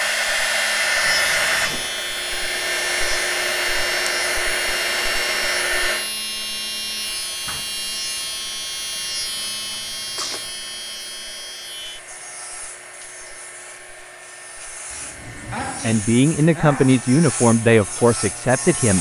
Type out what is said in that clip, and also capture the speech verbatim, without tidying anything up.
And being in the company's uniform, they of course accepted him